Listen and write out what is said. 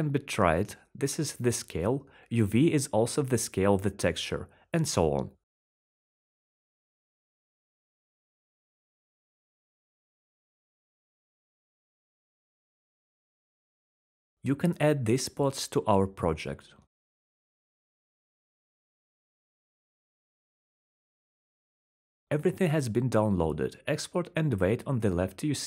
bit try it, this is the scale, UV is also the scale of the texture, and so on. You can add these spots to our project. Everything has been downloaded. Export and wait on the left you see